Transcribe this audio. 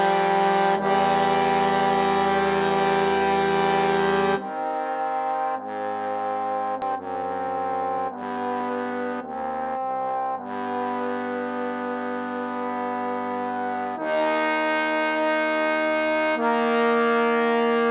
(no speech)